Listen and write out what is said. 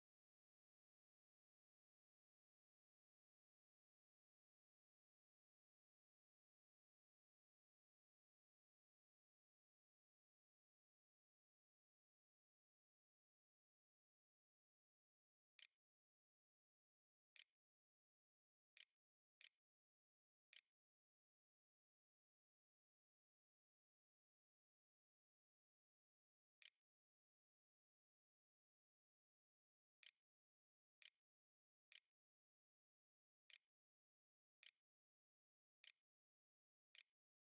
(no speech)